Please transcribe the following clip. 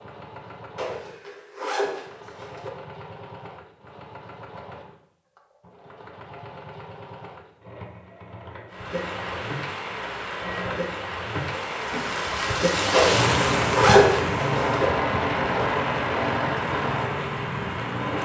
(no speech)